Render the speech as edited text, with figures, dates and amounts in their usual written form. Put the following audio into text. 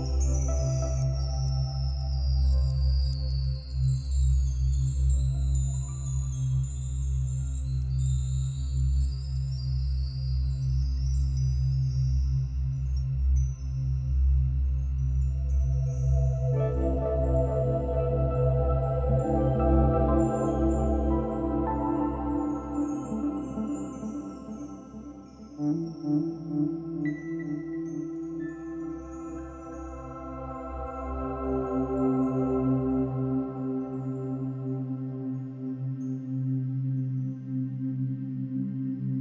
(no speech)